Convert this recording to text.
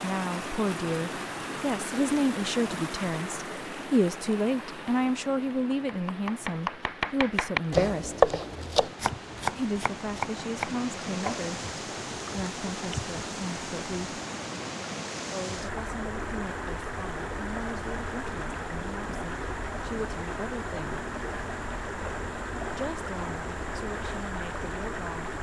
Ah, poor dear. Yes, his name is sure to be Terence. He is too late, and I am sure he will leave it in the hansom. He will be so embarrassed. It is the fact that she is promised to another, laughed Francesca anxiously. Oh, but that's another thing that goes on, and one is really interested in the magazine. She will tell you everything. Just on to which she will make the real wrong.